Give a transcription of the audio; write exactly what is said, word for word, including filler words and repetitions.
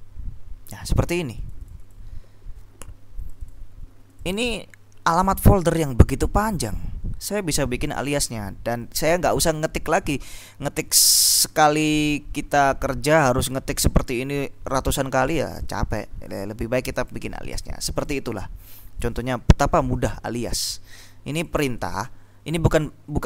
Nah, seperti ini. Ini alamat folder yang begitu panjang. Saya bisa bikin aliasnya dan saya nggak usah ngetik lagi. Ngetik sekali kita kerja harus ngetik seperti ini ratusan kali, ya capek. Lebih baik kita bikin aliasnya. Seperti itulah. Contohnya betapa mudah alias. Ini perintah. Ini bukan bukan